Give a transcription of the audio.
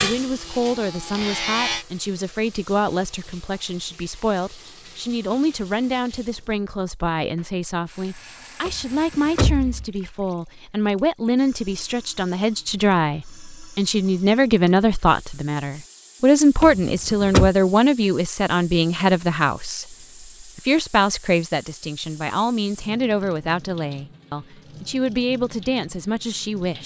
the wind was cold or the sun was hot, and she was afraid to go out lest her complexion should be spoiled, she need only to run down to the spring close by, and say softly, "I should like my churns to be full, and my wet linen to be stretched on the hedge to dry," and she need never give another thought to the matter. What is important is to learn whether one of you is set on being head of the house. If your spouse craves that distinction, by all means hand it over without delay, and she would be able to dance as much as she wished.